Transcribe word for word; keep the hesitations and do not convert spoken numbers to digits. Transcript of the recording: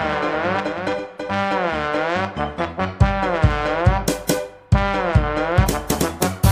(no speech)